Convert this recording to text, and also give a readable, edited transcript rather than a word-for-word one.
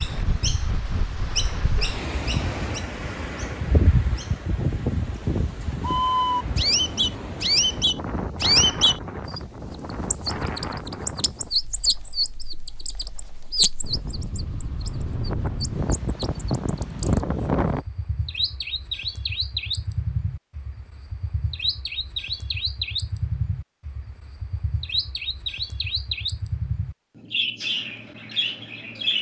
(no speech)